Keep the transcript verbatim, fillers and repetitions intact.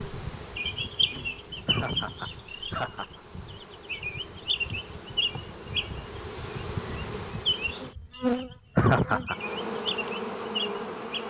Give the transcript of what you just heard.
Ha ha ha.